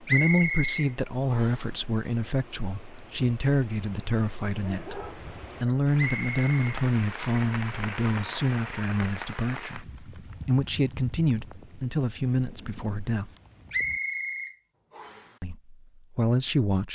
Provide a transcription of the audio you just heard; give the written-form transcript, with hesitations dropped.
When Emily perceived that all her efforts were ineffectual, she interrogated the terrified Annette, and learned that Madame Montoni had fallen into a doze soon after Emily's departure, in which she had continued until a few minutes before her death; while as she watched,